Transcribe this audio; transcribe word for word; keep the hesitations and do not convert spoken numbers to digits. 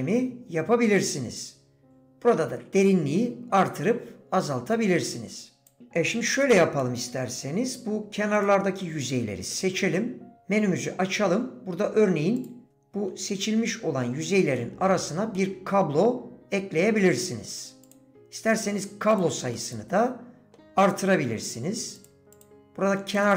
yapabilirsiniz. Burada da derinliği artırıp azaltabilirsiniz. E şimdi şöyle yapalım isterseniz. Bu kenarlardaki yüzeyleri seçelim. Menümüzü açalım. Burada örneğin bu seçilmiş olan yüzeylerin arasına bir kablo ekleyebilirsiniz. İsterseniz kablo sayısını da artırabilirsiniz. Burada kenar